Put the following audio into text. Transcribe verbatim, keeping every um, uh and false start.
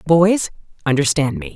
Boys, understand me.